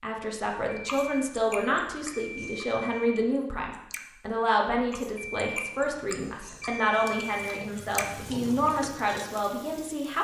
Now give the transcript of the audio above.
After supper, the children still were not too sleepy to show Henry the new prize and allow Benny to display his first reading lesson. And not only Henry himself, but the enormous crowd as well began to see how